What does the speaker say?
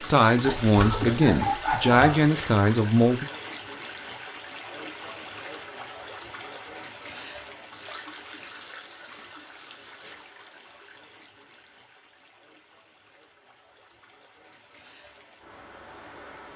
Tides at once again. Gigantic tides of molten.